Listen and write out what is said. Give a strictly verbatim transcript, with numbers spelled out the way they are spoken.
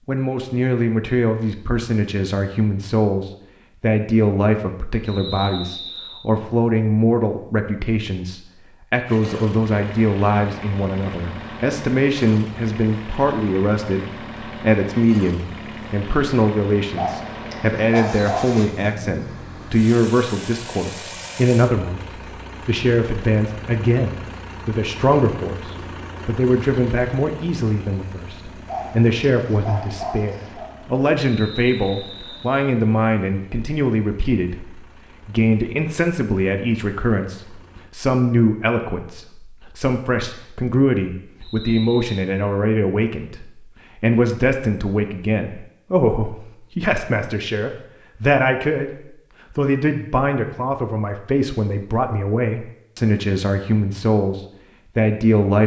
When most nearly material these personages are human souls, the ideal life of particular bodies, or floating mortal reputations, echoes of those ideal lives in one another. Estimation has been partly arrested at its median, and personal relations have added their homely accent to universal discourse. In another moment, the sheriff advanced again with a stronger force, but they were driven back more easily than the first, and the sheriff was in despair. A legend or fable, lying in the mind and continually repeated, gained insensibly at each recurrence some new eloquence, some fresh congruity with the emotion it had already awakened, and was destined to wake again. "Oh, yes, Master Sheriff, that I could, though they did bind a cloth over my face when they brought me away." Personages are human souls, the ideal life